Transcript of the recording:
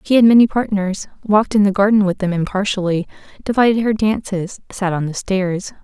He had many partners, walked in the garden with them impartially, divided her dances, sat on the stairs,